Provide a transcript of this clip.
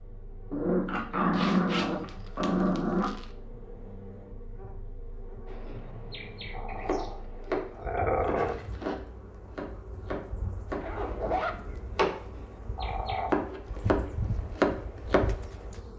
(no speech)